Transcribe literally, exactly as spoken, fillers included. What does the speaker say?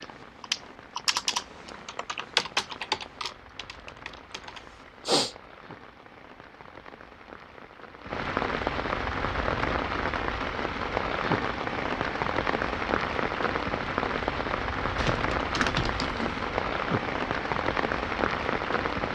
(no speech)